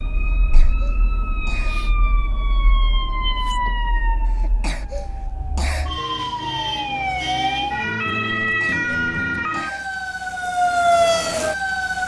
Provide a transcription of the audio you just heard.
(no speech)